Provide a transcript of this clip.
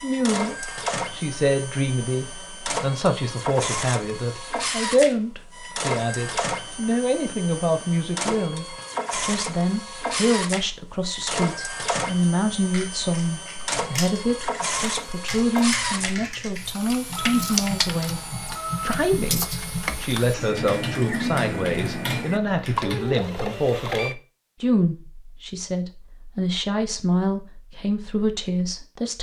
No, she said dreamily, and such is the force of habit that I don't, she added, know anything about music really. Just then, Will rushed across the street, and the mountain youth saw him. The head of it was protruding from the natural tunnel 20 miles away. Driving? She let herself droop sideways, in an attitude limp and portable. June, she said, and a shy smile came through her tears. There's